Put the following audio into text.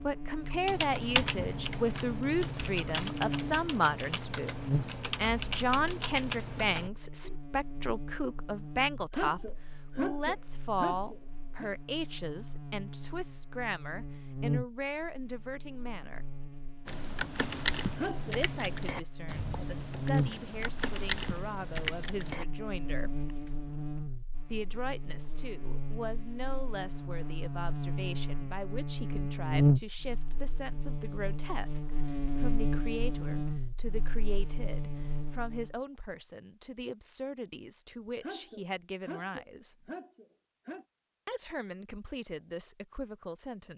But compare that usage with the rude freedom of some modern spoofs, as John Kendrick Bangs' spectral kook of Bangletop, who lets fall her H's and twists grammar in a rare and diverting manner. This I could discern by the studied hair-splitting farrago of his rejoinder. The adroitness, too, was no less worthy of observation by which he contrived to shift the sense of the grotesque from the creator to the created, from his own person to the absurdities to which he had given rise. As Herman completed this equivocal sentence,